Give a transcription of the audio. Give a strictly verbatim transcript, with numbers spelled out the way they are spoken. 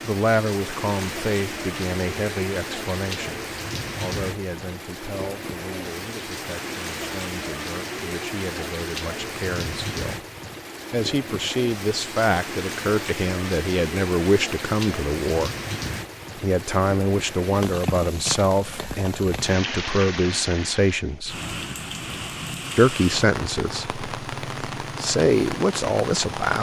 The latter with calm faith began a heavy explanation. Although he had been compelled to lead into the protection of stones and dirt, to which he had devoted much care and skill. As he perceived this fact, it occurred to him that he had never wished to come to the war. He had time in which to wonder about himself and to attempt to probe his sensations. Jerky sentences. Say, what's all this about?